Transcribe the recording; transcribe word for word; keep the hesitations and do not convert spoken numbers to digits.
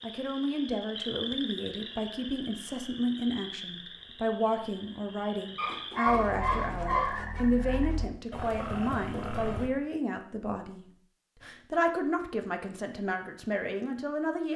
I could only endeavor to alleviate it by keeping incessantly in action, by walking or riding, hour after hour, in the vain attempt to quiet the mind by wearying out the body. That I could not give my consent to Margaret's marrying until another year